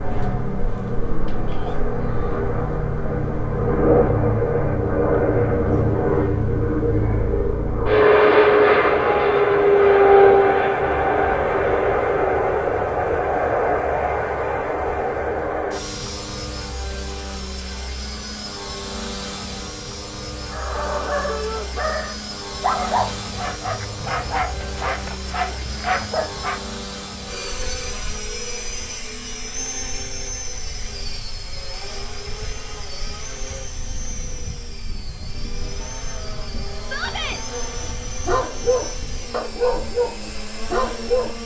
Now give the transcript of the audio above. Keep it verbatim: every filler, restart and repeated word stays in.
Stop it!